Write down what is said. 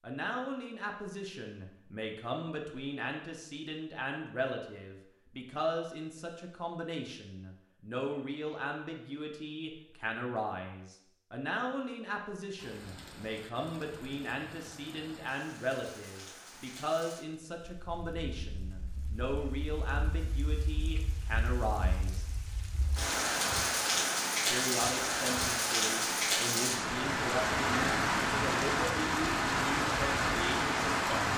A noun in apposition may come between antecedent and relative, because in such a combination no real ambiguity can arise. A noun in apposition may come between antecedent and relative, because in such a combination no real ambiguity can arise. Periodic sentences in which the interrupted